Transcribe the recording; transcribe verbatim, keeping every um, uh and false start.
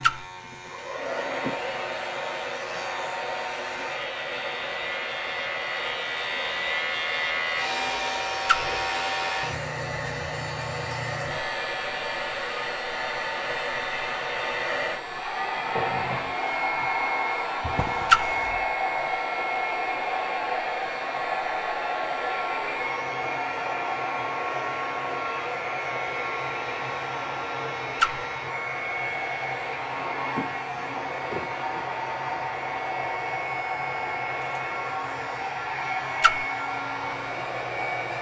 (no speech)